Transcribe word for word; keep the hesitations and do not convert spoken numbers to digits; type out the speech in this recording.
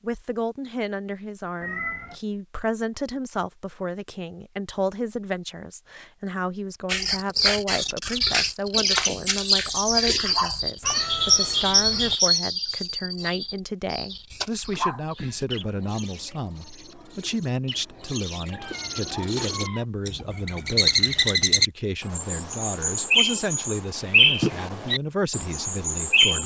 With the golden hen under his arm, he presented himself before the king and told his adventures and how he was going to have for a wife a princess so wonderful and unlike all other princesses that the star on her forehead could turn night into day. This we should now consider but a nominal sum, but she managed to live on it. The attitude of the members of the nobility toward the education of their daughters was essentially the same as that of the universities of Italy toward